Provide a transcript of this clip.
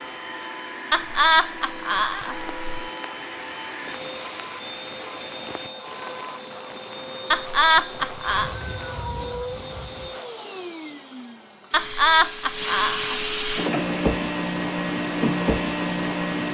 (no speech)